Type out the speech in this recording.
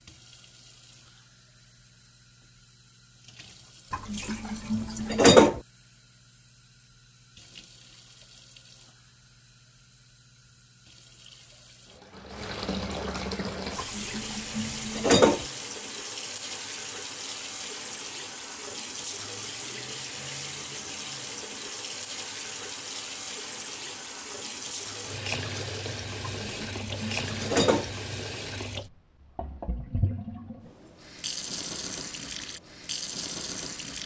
(no speech)